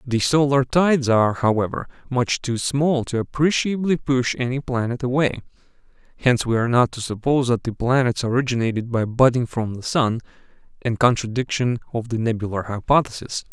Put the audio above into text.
The solar tides are, however, much too small to appreciably push any planet away. Hence, we are not to suppose that the planets originated by budding from the Sun, in contradiction of the nebular hypothesis.